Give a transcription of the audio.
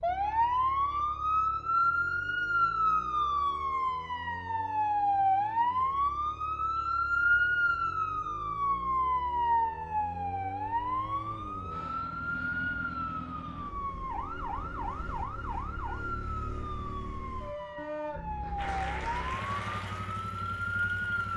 (no speech)